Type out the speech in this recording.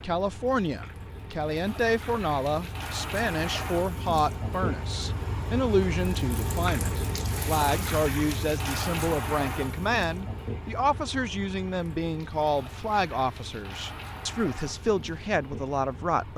California, caliente fornala, Spanish for hot furnace, an allusion to the climate. Flags are used as the symbol of rank and command, the officers using them being called flag officers. Truth has filled your head with a lot of rot.